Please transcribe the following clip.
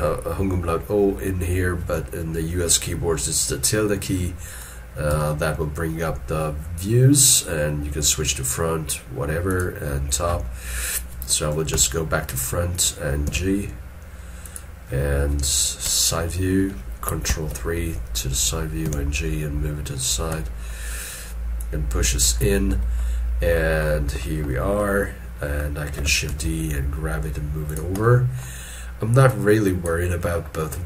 hung umlaut O in here, but in the US keyboards it's the tilde key. That will bring up the views, and you can switch to front, whatever, and top. So I will just go back to front and G, and side view, Control 3 to the side view and G, and move it to the side and push us in. And here we are, and I can Shift D and grab it and move it over. I'm not really worried about both